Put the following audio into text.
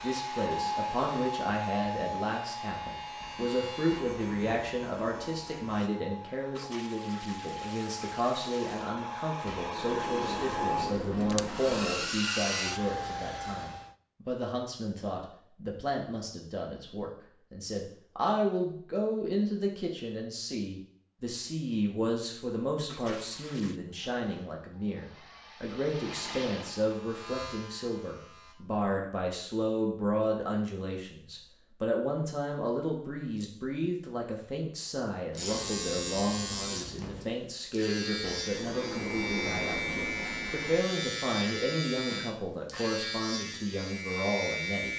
This place, upon which I had at last happened, was a fruit of the reaction of artistic-minded and carelessly living people against the costly and uncomfortable social stiffness of the more formal seaside resorts of that time. But the huntsman thought the plant must have done its work, and said, "I will go into the kitchen and see." The sea was for the most part smooth and shining like a mirror, a great expanse of reflecting silver, barred by slow, broad undulations, but at one time a little breeze breathed like a faint sigh and ruffled their long bodies into faint scaly ripples that never completely died out again. But failing to find any young couple that corresponded to young Verrall and Nettie,